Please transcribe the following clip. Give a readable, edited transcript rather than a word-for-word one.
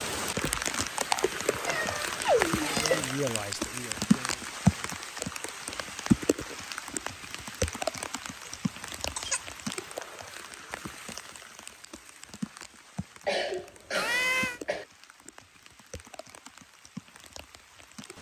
I realized that we are